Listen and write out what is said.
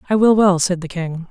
"I will well," said the king.